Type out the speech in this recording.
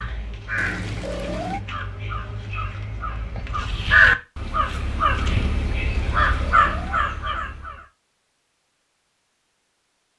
(no speech)